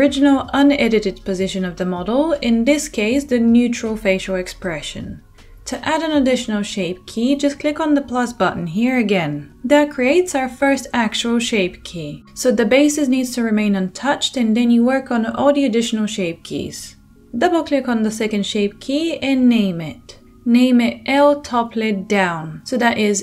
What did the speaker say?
original unedited position of the model, in this case the neutral facial expression. To add an additional shape key, just click on the plus button here again. That creates our first actual shape key. So the basis needs to remain untouched, and then you work on all the additional shape keys. Double click on the second shape key and name it. Name it L top lid down. So that is